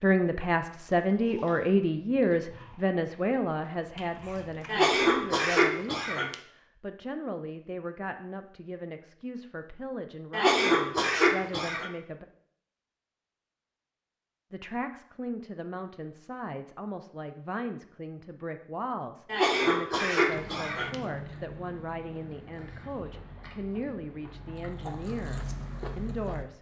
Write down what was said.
During the past 70 or 80 years, Venezuela has had more than 100 revolutions, but generally they were gotten up to give an excuse for pillage and robbery rather than to make a... The tracks cling to the mountain sides almost like vines cling to brick walls, and the trails are so short that one riding in the end coach can nearly reach the engineer. Indoors.